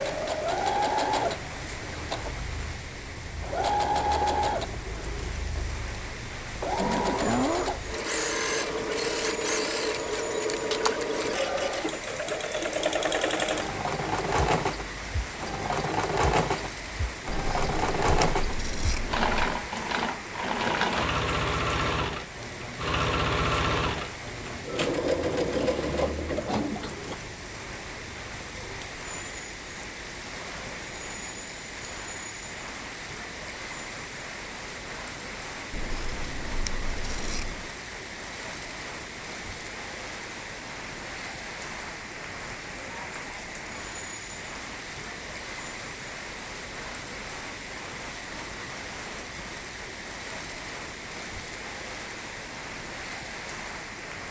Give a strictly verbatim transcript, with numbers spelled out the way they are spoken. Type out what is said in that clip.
(no speech)